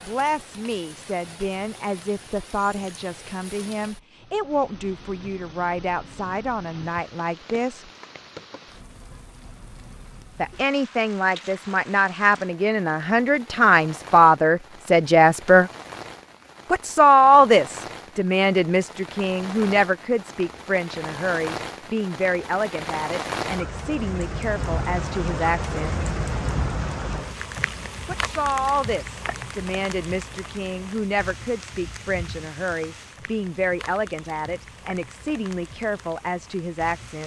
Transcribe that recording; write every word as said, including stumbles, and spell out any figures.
"Bless me," said Ben, as if the thought had just come to him. "It won't do for you to ride outside on a night like this." "That anything like this might not happen again in a hundred times, Father," said Jasper. "What's all this?" demanded Mister King, who never could speak French in a hurry, being very elegant at it and exceedingly careful as to his accent. "What's all this?" demanded Mister King, who never could speak French in a hurry, being very elegant at it and exceedingly careful as to his accent.